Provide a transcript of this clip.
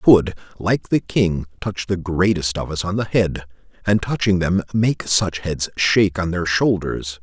would, like the king, touch the greatest of us on the head, and touching them make such heads shake on their shoulders.